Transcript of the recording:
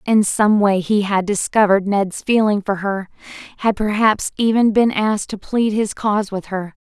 In some way he had discovered Ned's feeling for her, had perhaps even been asked to plead his cause with her.